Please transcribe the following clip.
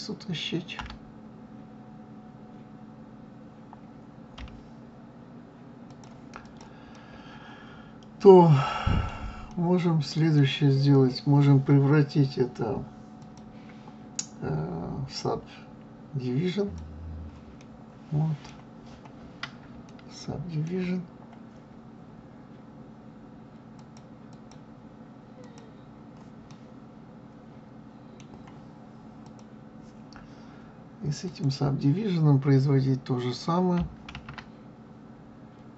утащить. То можем следующее сделать. Можем превратить это в Subdivision. Вот. Subdivision. И с этим Subdivision производить то же самое.